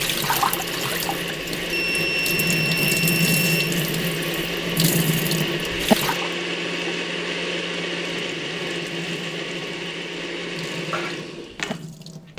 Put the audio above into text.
(no speech)